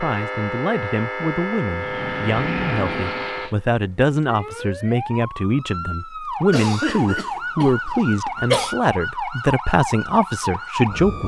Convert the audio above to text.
surprised and delighted him were the women, young and healthy, without a dozen officers making up to each of them. Women, too, who were pleased and flattered that a passing officer should joke with